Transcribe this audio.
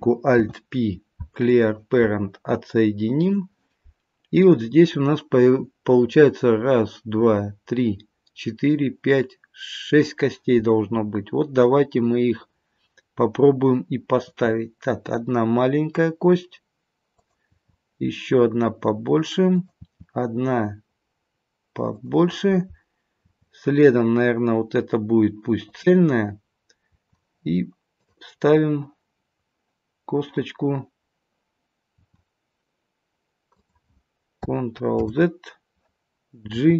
Alt-P Clear Parent отсоединим. И вот здесь у нас получается 1, 2, 3, 4, 5, 6 костей должно быть. Вот давайте мы их попробуем и поставить. Так, одна маленькая кость. Еще одна побольше. Одна побольше. Следом, наверное, вот это будет пусть цельная. И ставим косточку. Ctrl-Z, G.